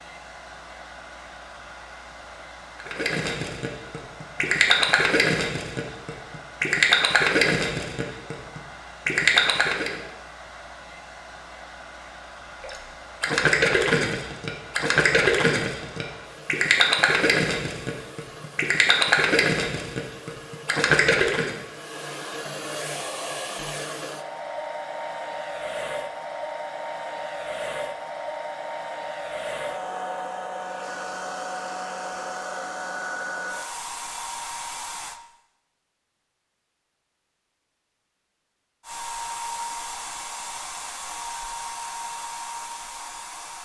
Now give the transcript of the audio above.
(no speech)